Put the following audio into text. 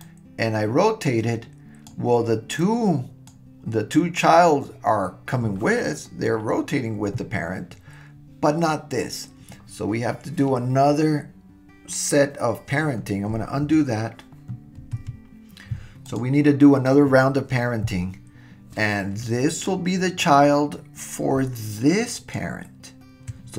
and I rotate it, well, the two child are coming with, they're rotating with the parent, but not this. So we have to do another set of parenting. I'm going to undo that. So we need to do another round of parenting, and this will be the child for this parent.